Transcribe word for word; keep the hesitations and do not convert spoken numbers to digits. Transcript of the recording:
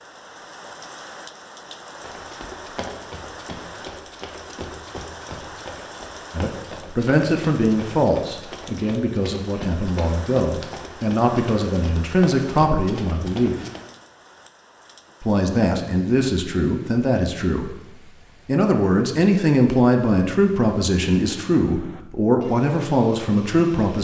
Prevents it from being false, again because of what happened long ago, and not because of any intrinsic property of my belief. Implies that, and this is true, then that is true. In other words, anything implied by a true proposition is true, or whatever follows from a true proposition